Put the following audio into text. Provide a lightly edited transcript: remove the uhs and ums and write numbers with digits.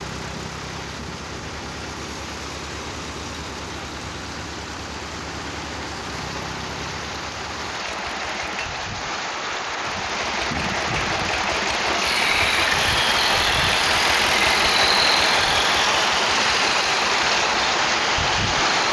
(no speech)